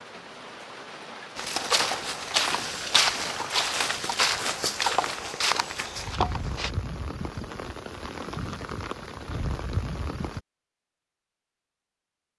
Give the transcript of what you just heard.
(no speech)